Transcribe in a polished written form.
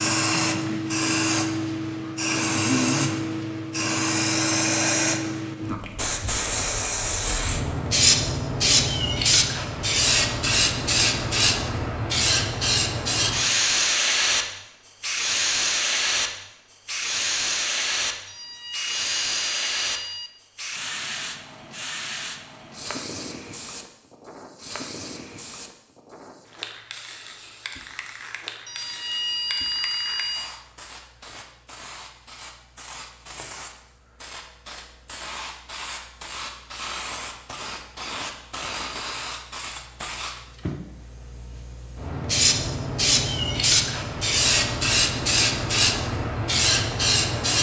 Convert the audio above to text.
(no speech)